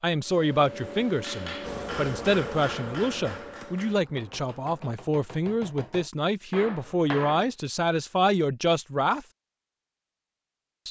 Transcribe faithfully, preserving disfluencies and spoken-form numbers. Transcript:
I am sorry about your fingers, sir, but instead of thrashing Alyosha, would you like me to chop off my four fingers with this knife here before your eyes to satisfy your just wrath?"